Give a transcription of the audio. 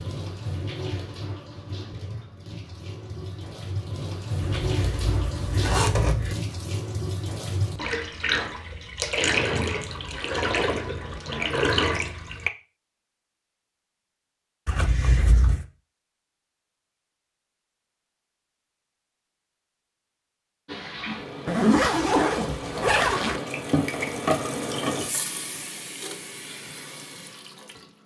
(no speech)